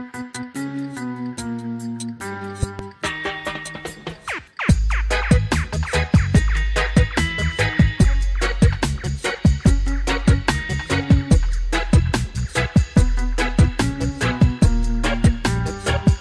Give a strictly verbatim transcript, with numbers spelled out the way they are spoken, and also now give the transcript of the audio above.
(no speech)